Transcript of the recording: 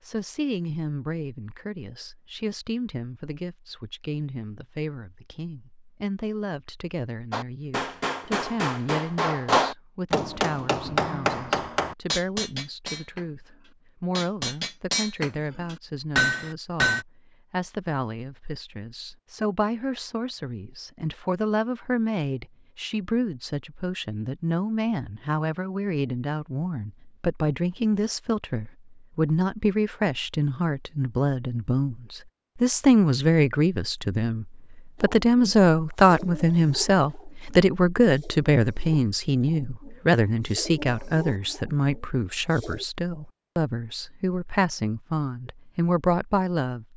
So seeing him brave and courteous, she esteemed him for the gifts which gained him the favour of the King, and they lived together in their youth. The town yet endures, with its towers and houses, to bear witness to the truth. Moreover, the country thereabouts is known to us all as the Valley of Pistres. So by her sorceries, and for the love of her maid, she brewed such a potion that no man, however wearied and outworn, but by drinking this philtre, would not be refreshed in heart and blood and bones. This thing was very grievous to them, but the damoiseau thought within himself that it were good to bear the pains he knew, rather than to seek out others that might prove sharper still. Lovers who were passing fond, and were brought by love